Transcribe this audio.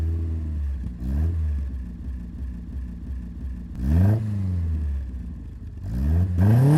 (no speech)